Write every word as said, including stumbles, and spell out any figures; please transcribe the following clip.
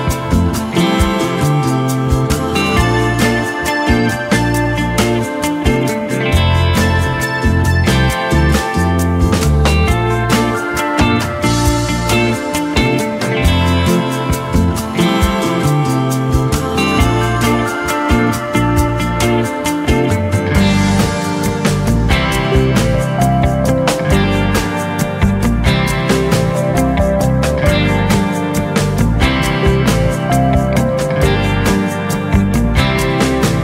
(no speech)